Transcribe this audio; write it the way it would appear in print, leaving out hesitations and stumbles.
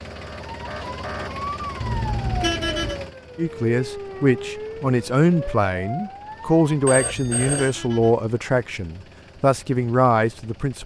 Nucleus, which, on its own plane, calls into action the universal law of attraction, thus giving rise to the principle